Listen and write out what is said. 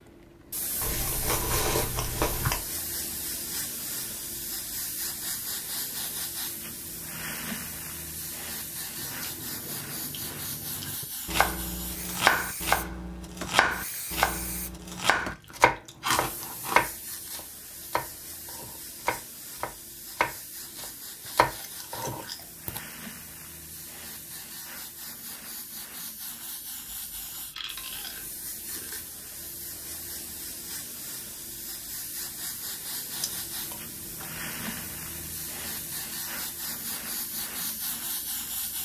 (no speech)